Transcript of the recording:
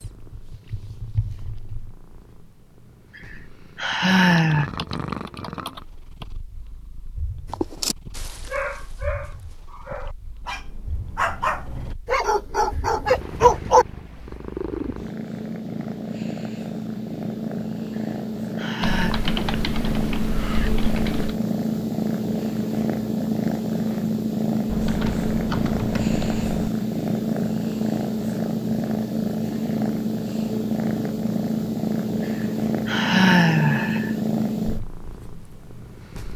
(no speech)